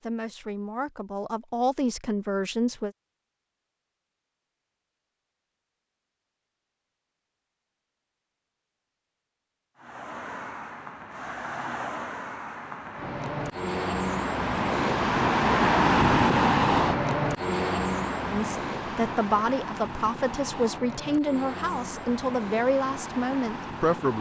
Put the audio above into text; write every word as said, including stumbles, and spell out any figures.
The most remarkable of all these conversions was that the body of the prophetess was retained in her house until the very last moment. Preferably